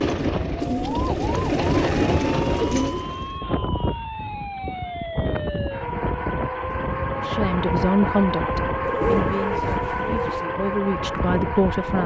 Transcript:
Ashamed of his own conduct, King Bean felt furiously overreached by the court of France.